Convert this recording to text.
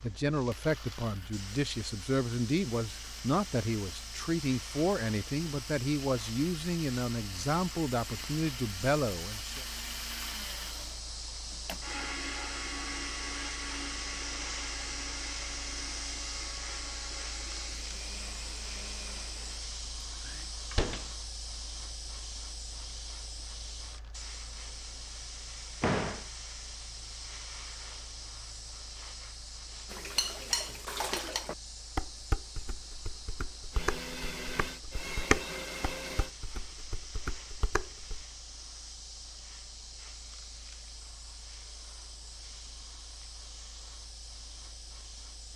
The general effect upon judicious observers indeed was not that he was treating for anything, but that he was using an unexampled opportunity to bellow and shout.